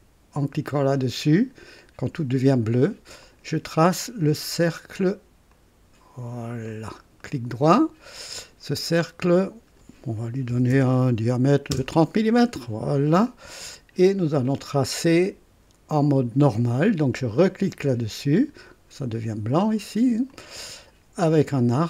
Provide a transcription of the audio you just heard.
En cliquant là-dessus, quand tout devient bleu, je trace le cercle. Voilà, clic droit. Ce cercle, on va lui donner un diamètre de 30 mm. Voilà. Et nous allons tracer en mode normal. Donc je reclique là-dessus. Ça devient blanc ici. Avec un arc.